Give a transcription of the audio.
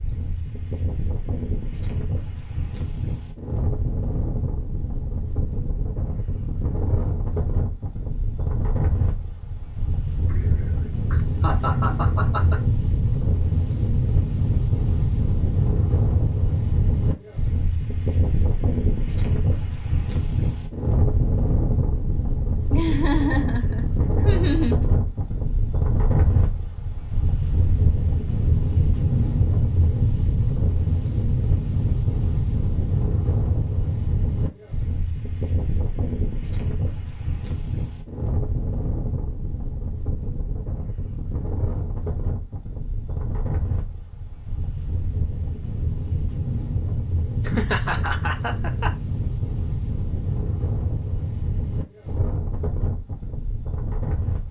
(no speech)